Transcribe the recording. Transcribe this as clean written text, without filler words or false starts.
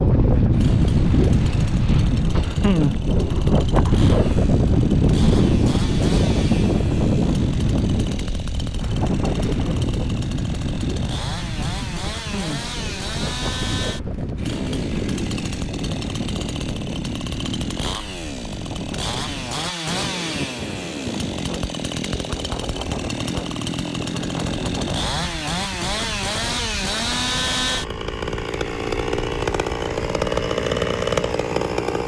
(no speech)